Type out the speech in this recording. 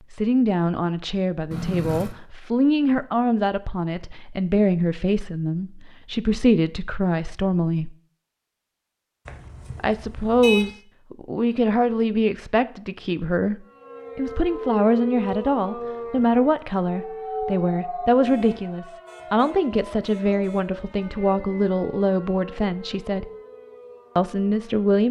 sitting down on a chair by the table, flinging her arms out upon it, and burying her face in them, she proceeded to cry stormily. "I suppose we could hardly be expected to keep her." "It was putting flowers on your head at all, no matter what color they were. That was ridiculous. I don't think it's such a very wonderful thing to walk a little low board fence," she said. "Else and Mr. William